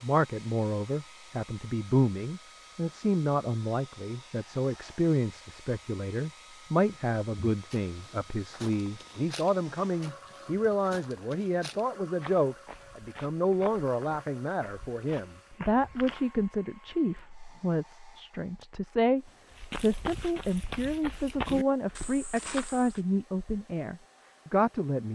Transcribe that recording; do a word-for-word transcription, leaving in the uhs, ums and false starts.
market, moreover, happened to be booming, and it seemed not unlikely that so experienced a speculator might have a good thing up his sleeve. He saw them coming. He realized that what he had thought was a joke had become no longer a laughing matter for him. That which he considered chief was, strange to say, the simple and purely physical one of free exercise in the open air. You've got to let me